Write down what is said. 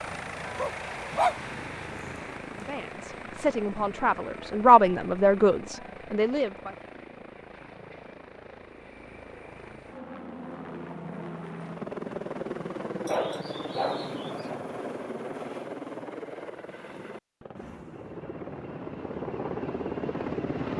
Bands, setting upon travelers and robbing them of their goods, and they lived by...